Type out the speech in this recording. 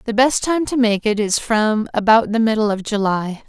The best time to make it is from about the middle of July.